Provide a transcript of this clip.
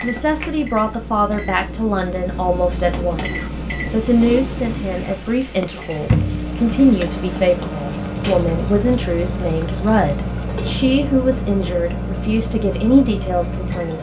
Necessity brought the father back to London almost at once, but the news sent him at brief intervals continued to be favourable. The woman was in truth named Rudd. She who was injured refused to give any details concerning